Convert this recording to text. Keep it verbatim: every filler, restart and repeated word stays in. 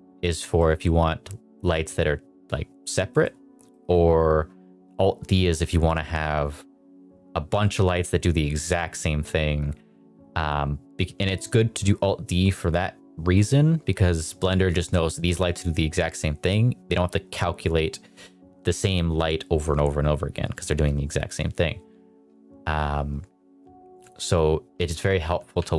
is for if you want lights that are like separate, or Alt D is if you want to have a bunch of lights that do the exact same thing. Um, and it's good to do Alt D for that reason, because Blender just knows these lights do the exact same thing. They don't have to calculate the same light over and over and over again because they're doing the exact same thing. Um, so it is very helpful to